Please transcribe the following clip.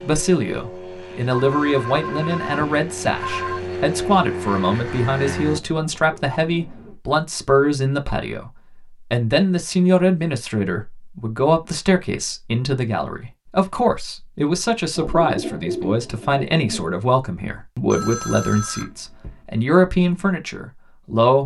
Basilio, in a livery of white linen and a red sash, had squatted for a moment behind his heels to unstrap the heavy, blunt spurs in the patio, and then the Signor Administrator would go up the staircase into the gallery. Of course, it was such a surprise for these boys to find any sort of welcome here. Wood with leathern seats, and European furniture, low,